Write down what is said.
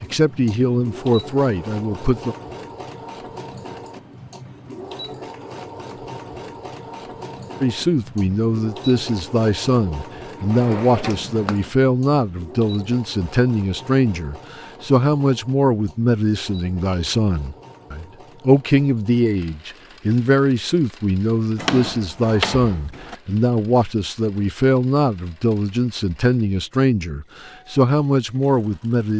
Except ye heal him forthright, I will put the... Very sooth we know that this is thy son, and thou wottest that we fail not of diligence in tending a stranger, so how much more with medicining thy son? O King of the age, in very sooth we know that this is thy son, and thou wottest that we fail not of diligence in tending a stranger, so how much more with medicine